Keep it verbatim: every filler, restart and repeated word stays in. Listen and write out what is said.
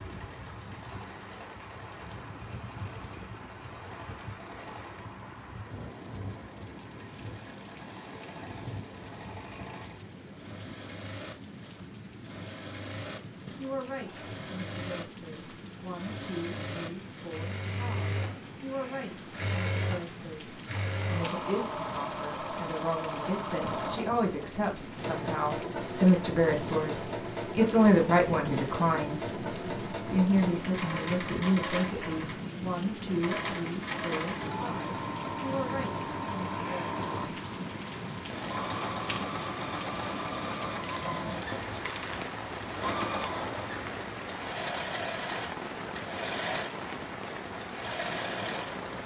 You are right, Mister Beresford. One, two, three, four, five. You are right, Mister Beresford. And if it is an offer, and the wrong one gets it, she always accepts, somehow, said Mister Beresford. It's only the right one who declines. And here he suddenly looked at me vacantly. One, two, three, four, five. You are right, said Mister Beresford.